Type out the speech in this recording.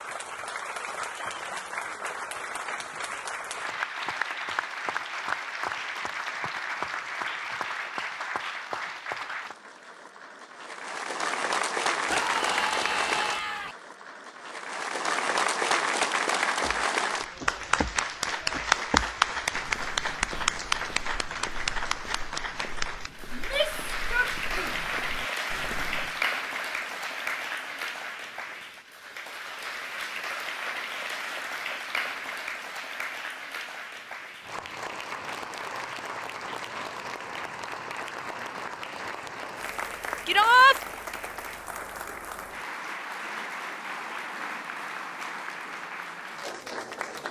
Get off!